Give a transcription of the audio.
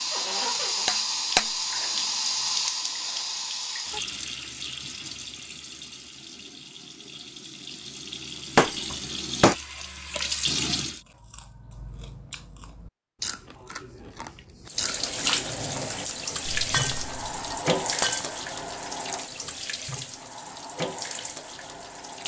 (no speech)